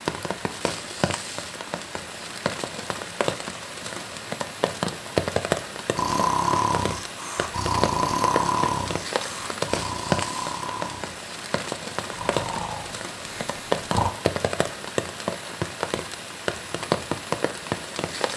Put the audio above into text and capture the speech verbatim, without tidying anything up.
(no speech)